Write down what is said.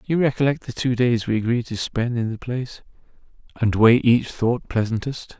You recollect the 2 days we agreed to spend in the place, and weigh each thought pleasantest?